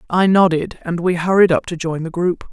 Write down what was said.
I nodded, and we hurried up to join the group.